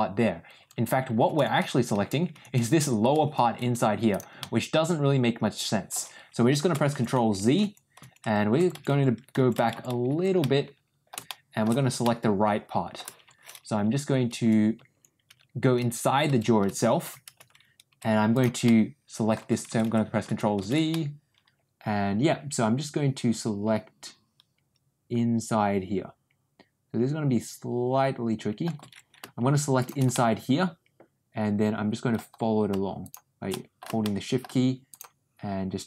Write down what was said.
there. In fact, what we're actually selecting is this lower part inside here, which doesn't really make much sense. So we're just going to press Ctrl-Z, and we're going to go back a little bit, and we're going to select the right part. So I'm just going to go inside the jaw itself, and I'm going to select this. So I'm going to press Ctrl-Z, and yeah, so I'm just going to select inside here. So this is going to be slightly tricky. I'm going to select inside here, and then I'm just going to follow it along by holding the Shift key and just